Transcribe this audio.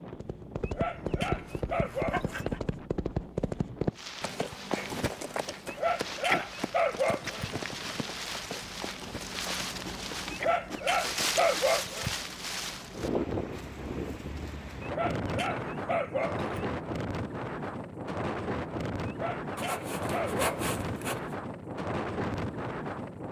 (no speech)